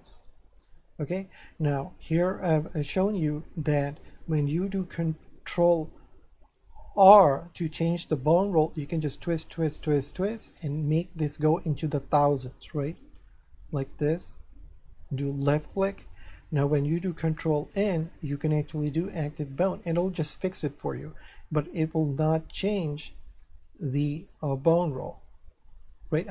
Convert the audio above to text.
Okay, now here I've shown you that when you do Control R to change the bone roll, you can just twist and make this go into the thousands, right? Like this. Do left click. Now when you do Control N, you can actually do active bone and it'll just fix it for you, but it will not change the bone roll.